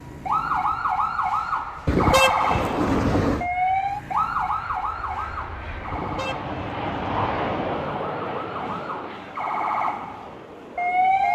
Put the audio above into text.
(no speech)